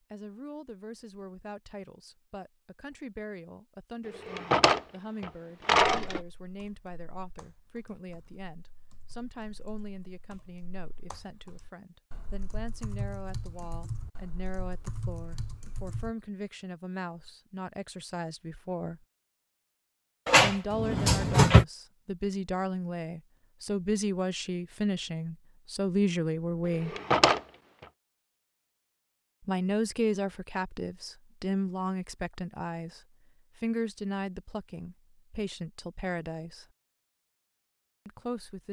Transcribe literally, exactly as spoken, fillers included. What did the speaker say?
As a rule, the verses were without titles, but A Country Burial, A Thunderstorm, The Hummingbird, and a few others were named by their author, frequently at the end, sometimes only in the accompanying note if sent to a friend. Then glancing narrow at the wall, and narrow at the floor, for firm conviction of a mouse not exercised before. Then duller than our darkness, the busy darling lay, so busy was she, finishing, so leisurely were we. My nosegays are for captives, dim, long, expectant eyes, fingers denied the plucking, patient till paradise. Close with this